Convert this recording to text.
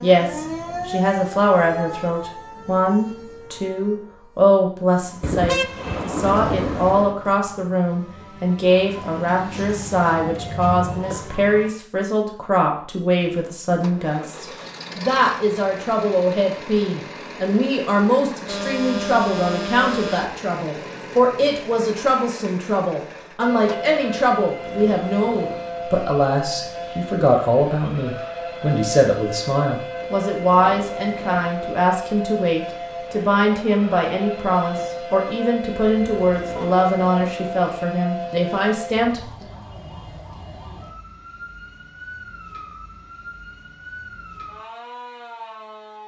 Yes, she has a flower at her throat. 1, 2, oh, blessed sight! She saw it all across the room, and gave a rapturous sigh which caused Miss Perry's frizzled crop to wave with a sudden gust. That is our trouble, O head queen, and we are most extremely troubled on account of that trouble, for it was a troublesome trouble, unlike any trouble we have known. But alas, you forgot all about me. Wendy said that with a smile. Was it wise and kind to ask him to wait, to bind him by any promise, or even to put into words the love and honor she felt for him? If I stamped...